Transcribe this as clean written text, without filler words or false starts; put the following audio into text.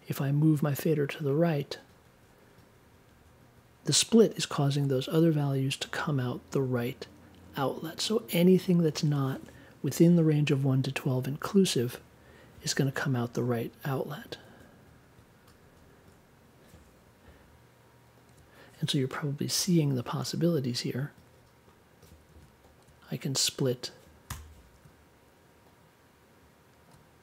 if I move my fader to the right, the split is causing those other values to come out the right outlet. So anything that's not within the range of 1 to 12 inclusive is going to come out the right outlet. And so you're probably seeing the possibilities here. I can split